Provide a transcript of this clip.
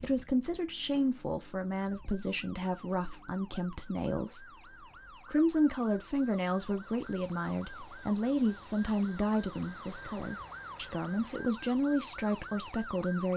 It was considered shameful for a man of position to have rough, unkempt nails. Crimson-colored fingernails were greatly admired, and ladies sometimes dyed them this color. In garments, it was generally striped or speckled in various